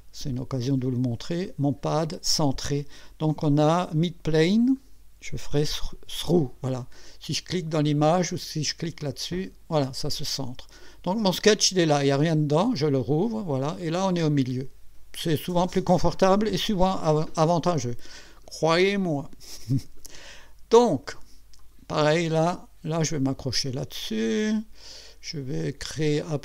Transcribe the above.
c'est une occasion de le montrer, mon pad centré. Donc on a mid-plane, je ferai through, voilà. Si je clique dans l'image ou si je clique là-dessus, voilà, ça se centre. Donc mon sketch il est là, il n'y a rien dedans, je le rouvre, voilà, et là on est au milieu. C'est souvent plus confortable et souvent avantageux, croyez-moi. Donc, pareil là je vais m'accrocher là-dessus, je vais créer